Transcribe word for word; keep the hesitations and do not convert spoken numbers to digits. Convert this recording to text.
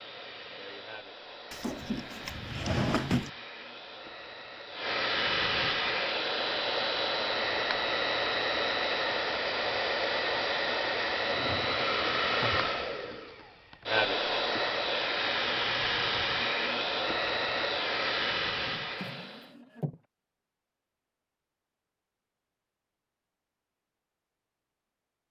There you have it.